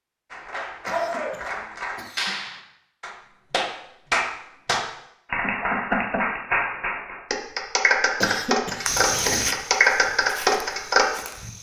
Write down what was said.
(no speech)